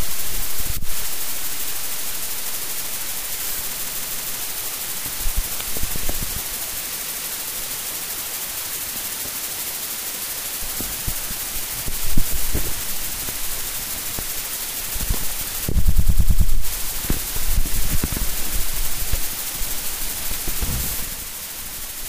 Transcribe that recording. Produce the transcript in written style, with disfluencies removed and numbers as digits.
(no speech)